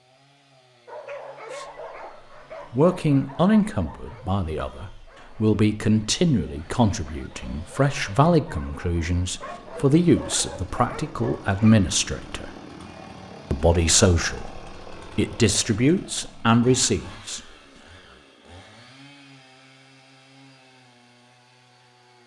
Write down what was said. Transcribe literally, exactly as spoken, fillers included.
Working unencumbered by the other will be continually contributing fresh valid conclusions for the use of the practical administrator. The body social. It distributes and receives.